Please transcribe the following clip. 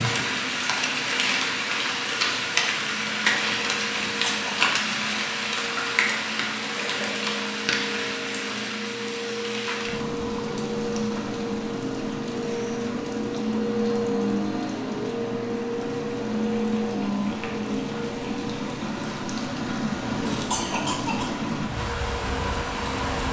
(no speech)